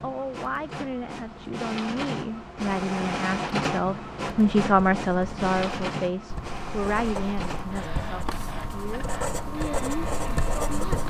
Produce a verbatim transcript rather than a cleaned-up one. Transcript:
Oh, why couldn't it have chewed on me? Raggedy Ann asked herself when she saw Marcella's sorrowful face. Well, Raggedy Ann was never herself. Weird. We have missed so much.